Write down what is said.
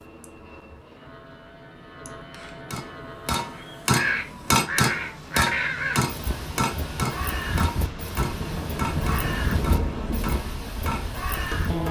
(no speech)